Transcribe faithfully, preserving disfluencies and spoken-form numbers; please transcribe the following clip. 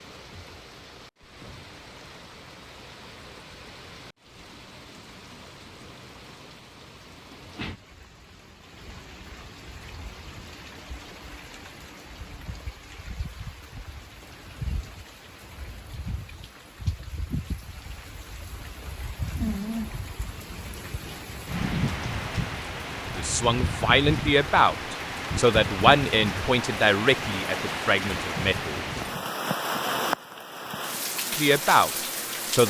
Swung violently about, so that one end pointed directly at the fragment of metal. About, so that